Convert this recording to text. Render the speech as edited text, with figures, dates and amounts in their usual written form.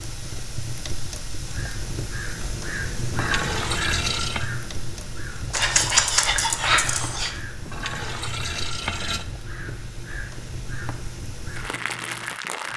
(no speech)